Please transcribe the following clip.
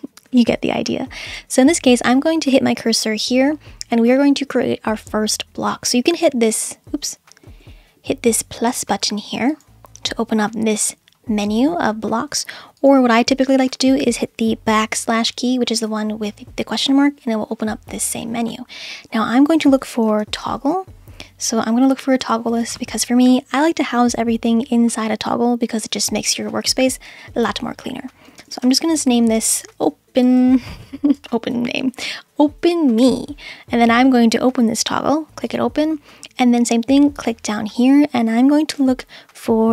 You get the idea. So in this case, I'm going to hit my cursor here, and we are going to create our first block. So you can hit this, hit this plus button here to open up this menu of blocks, or what I typically like to do is hit the / key, which is the one with the question mark, and it will open up this same menu. Now I'm going to look for toggle. So I'm going to look for a toggle list because for me, I like to house everything inside a toggle because it just makes your workspace a lot more cleaner. So I'm just going to name this open me. And then I'm going to open this toggle, click it open, and then same thing, click down here, and I'm going to look for